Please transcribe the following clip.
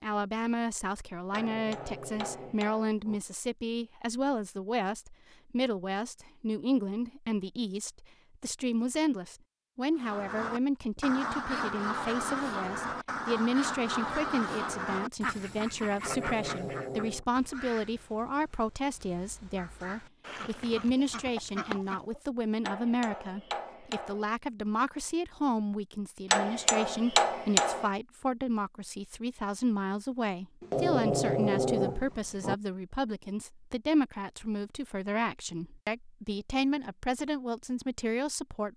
Alabama, South Carolina, Texas, Maryland, Mississippi, as well as the West, Middle West, New England, and the East, the stream was endless. When, however, women continued to picket in the face of the West, the administration quickened its advance into the venture of suppression. The responsibility for our protest is, therefore, with the administration and not with the women of America. If the lack of democracy at home weakens the administration in its fight for democracy 3,000 miles away. Still uncertain as to the purposes of the Republicans, the Democrats were moved to further action. The attainment of President Wilson's material support